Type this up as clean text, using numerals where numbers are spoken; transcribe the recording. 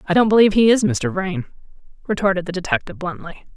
I don't believe he is Mr. Vrain, retorted the detective bluntly.